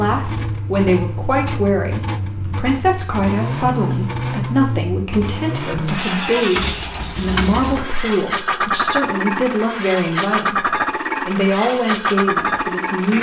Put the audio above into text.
Last, when they were quite weary, Princess cried out suddenly that nothing would content her but to bathe in the marble pool, which certainly did look very inviting, and they all went gazing to this new